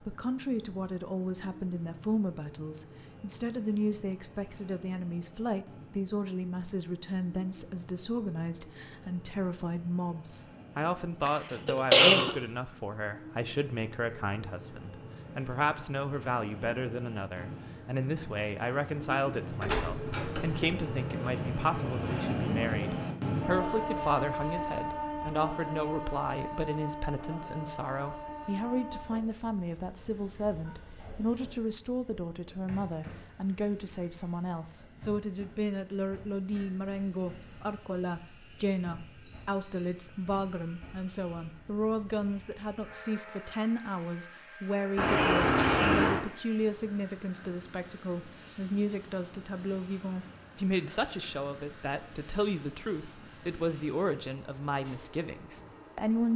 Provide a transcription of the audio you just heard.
But contrary to what had always happened in their former battles, instead of the news they expected of the enemy's flight, these orderly masses returned thence as disorganized and terrified mobs. I often thought that though I wasn't good enough for her, I should make her a kind husband, and perhaps know her value better than another, and in this way I reconciled it to myself, and came to think it might be possible that we should be married. Her afflicted father hung his head, and offered no reply but in his penitence and sorrow. He hurried to find the family of that civil servant, in order to restore the daughter to her mother and go to save someone else. So it had been at Lodi, Marengo, Arcola, Jena, Austerlitz, Wagram, and so on. The roar of guns that had not ceased for 10 hours wearied the ear and gave a peculiar significance to the spectacle, as music does to tableaux vivants. He made such a show of it that, to tell you the truth, it was the origin of my misgivings. Anyone